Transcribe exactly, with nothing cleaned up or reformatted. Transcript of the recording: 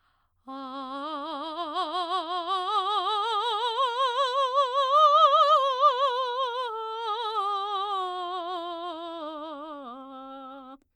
(no speech)